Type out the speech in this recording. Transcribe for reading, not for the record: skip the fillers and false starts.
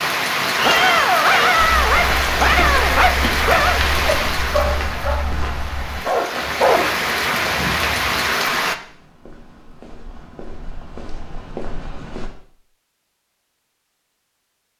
(no speech)